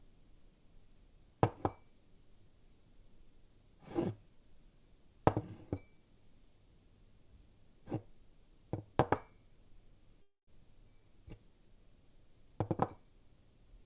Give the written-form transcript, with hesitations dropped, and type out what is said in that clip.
(no speech)